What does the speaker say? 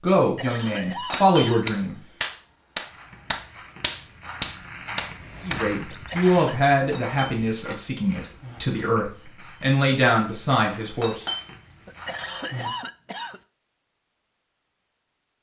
Go, young man. Follow your dream. Wait, you will have had the happiness of seeking it to the earth, and lay down beside his horse.